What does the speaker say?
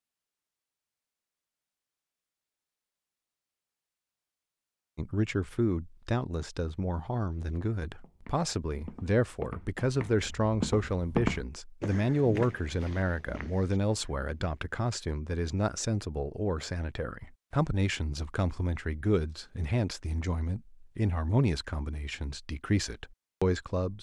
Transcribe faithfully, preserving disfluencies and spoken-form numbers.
Richer food doubtless does more harm than good. Possibly, therefore, because of their strong social ambitions, the manual workers in America, more than elsewhere, adopt a costume that is not sensible or sanitary. Combinations of complementary goods enhance the enjoyment. Inharmonious combinations decrease it. Boys' clubs,